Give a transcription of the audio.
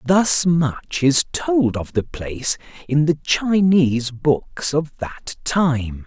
Thus much is told of the place in the Chinese books of that time.